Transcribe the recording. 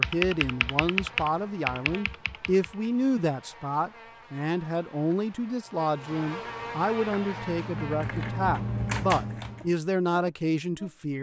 hid in one spot of the island. If we knew that spot and had only to dislodge them, I would undertake a direct attack. But is there not occasion to fear